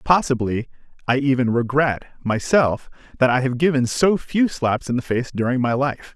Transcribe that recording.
Possibly, I even regret, myself, that I have given so few slaps in the face during my life.